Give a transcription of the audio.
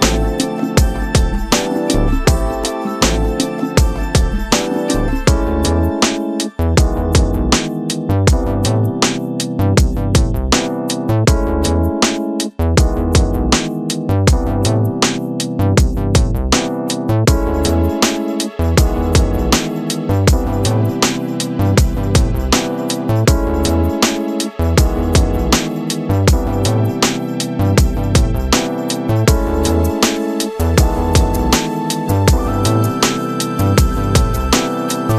(no speech)